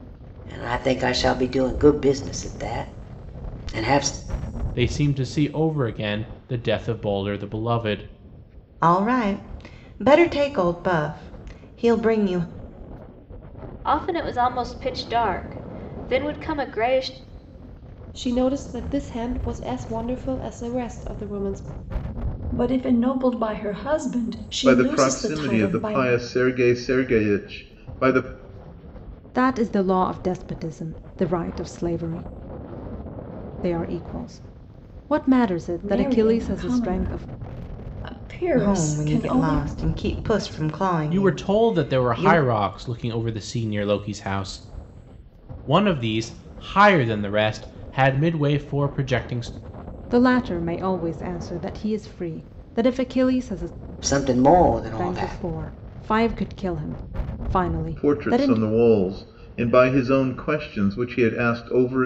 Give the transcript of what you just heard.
And I think I shall be doing good business at that. And have... They seem to see over again the death of Balder the Beloved. All right. Better take old Buff. He'll bring you... Often it was almost pitch dark. Then would come a grayish... She noticed that this hand was as wonderful as the rest of the woman's. But if ennobled by her husband, she by the proximity of the pious Sergei Sergeyevich, by the... That is the law of despotism, the right of slavery. They are equals. What matters it that Achilles has the strength of... Go home when you get lost and keep Puss from clawing you. Were told that there were high rocks looking over the sea near Loki's house. One of these, higher than the rest, had midway 4 projecting... The latter may always answer that he is free, that if Achilles has a... Something more than all that. 4, 5 could kill him. Finally... Portraits on the walls, and by his own questions which he had asked over